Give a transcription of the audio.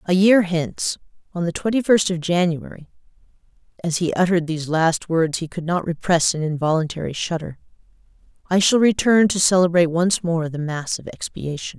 A year hence, on the 21st of January, as he uttered these last words he could not repress an involuntary shudder, I shall return to celebrate once more the Mass of Expiation.